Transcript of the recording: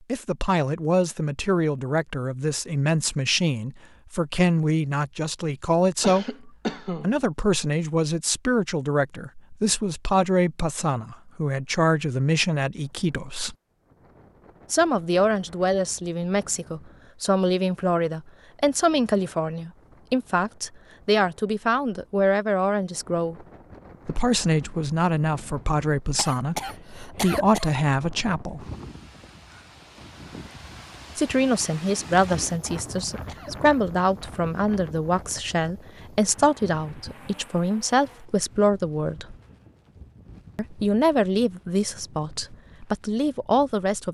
If the pilot was the material director of this immense machine, for can we not justly call it so? Another personage was its spiritual director. This was Padre Passanha, who had charge of the mission at Iquitos. Some of the orange dwellers live in Mexico, some live in Florida, and some in California. In fact, they are to be found wherever oranges grow. The parsonage was not enough for Padre Passanha. He ought to have a chapel. Citrinus and his brothers and sisters scrambled out from under the wax shell and started out, each for himself, to explore the world. You never leave this spot, but live all the rest of